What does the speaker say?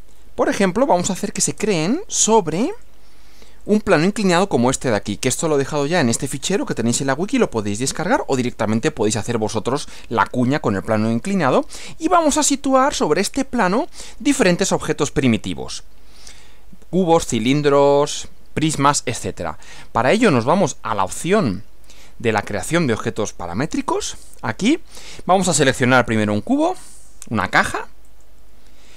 Por ejemplo, vamos a hacer que se creen sobre un plano inclinado como este de aquí, que esto lo he dejado ya en este fichero que tenéis en la wiki, lo podéis descargar o directamente podéis hacer vosotros la cuña con el plano inclinado, y vamos a situar sobre este plano diferentes objetos primitivos, cubos, cilindros, prismas, etc. Para ello nos vamos a la opción de la creación de objetos paramétricos. Aquí vamos a seleccionar primero un cubo, una caja,